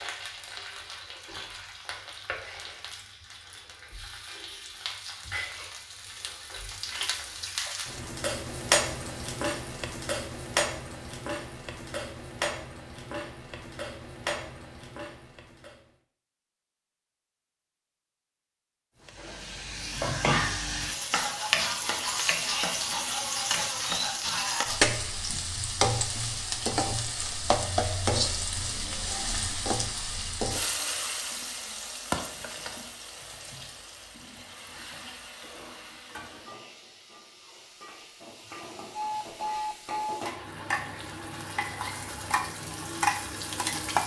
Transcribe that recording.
(no speech)